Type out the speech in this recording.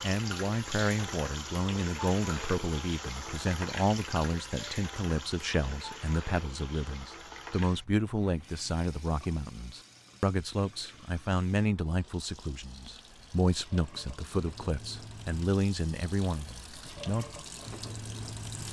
and the wide prairie of water glowing in the gold and purple of even presented all the colors that tint the lips of shells and the petals of lilies. The most beautiful lake this side of the Rocky Mountains. Rugged slopes, I found many delightful seclusions, moist nooks at the foot of cliffs, and lilies in every one of them. Nope.